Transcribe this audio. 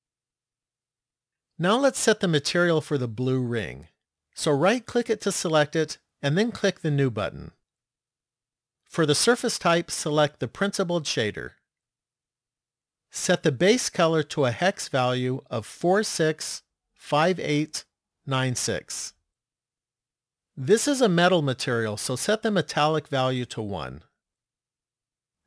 Now let's set the material for the blue ring. So right-click it to select it, and then click the New button. For the surface type, select the Principled shader. Set the base color to a hex value of 465896. This is a metal material, so set the metallic value to 1.